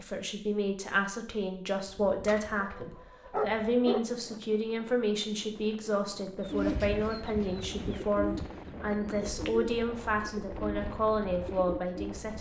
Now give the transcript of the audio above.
effort should be made to ascertain just what did happen, but every means of securing information should be exhausted before a final opinion should be formed, and this odium fastened upon a colony of law-abiding citizens.